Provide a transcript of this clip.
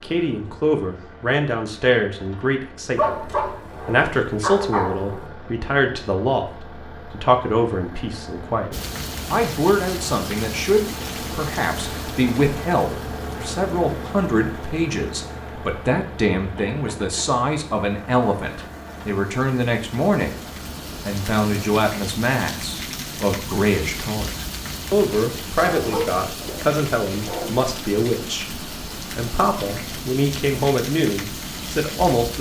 Katie and Clover ran downstairs in great excitement, and after consulting a little, retired to the loft to talk it over in peace and quiet. I blurt out something that should, perhaps, be withheld for several hundred pages, but that damn thing was the size of an elephant. They returned the next morning and found a gelatinous mass of grayish color. Clover privately thought Cousin Helen must be a witch, and Papa, when he came home at noon, said almost